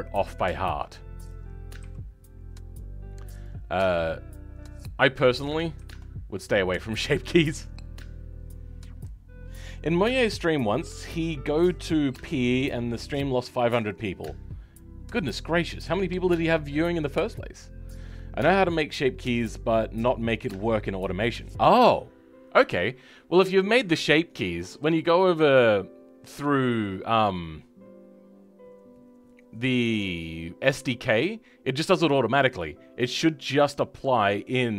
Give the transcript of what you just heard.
off by heart. I personally would stay away from shape keys. In Moye's stream once, he go to pee and the stream lost 500 people. Goodness gracious, how many people did he have viewing in the first place? I know how to make shape keys, but not make it work in automation. Oh, okay. Well, if you've made the shape keys, when you go over through the SDK, it just does it automatically. It should just apply in